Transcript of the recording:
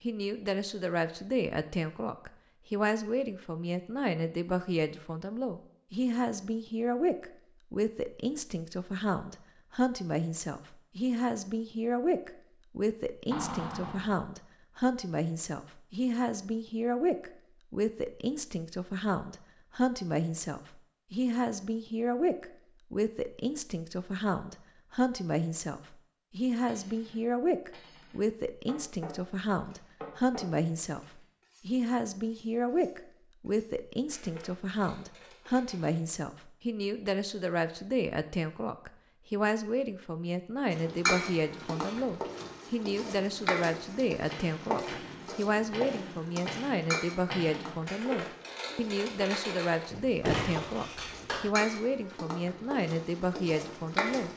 He knew that I should arrive today at 10 o'clock. He was waiting for me at 9 at the Barrière de Fontainebleau. He has been here a week, with the instinct of a hound, hunting by himself. He has been here a week, with the instinct of a hound, hunting by himself. He has been here a week, with the instinct of a hound, hunting by himself. He has been here a week, with the instinct of a hound, hunting by himself. He has been here a week, with the instinct of a hound, hunting by himself. He has been here a week, with the instinct of a hound, hunting by himself. He knew that I should arrive today at 10 o'clock. He was waiting for me at 9 at the Barrière de Fontainebleau. He knew that I should arrive today at 10 o'clock. He was waiting for me at 9 at the Barrière de Fontainebleau. He knew that I should arrive today at 10 o'clock. He was waiting for me at 9 at the Barrière de Fontainebleau.